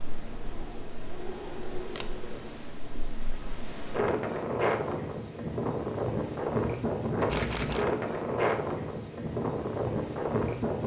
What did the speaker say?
(no speech)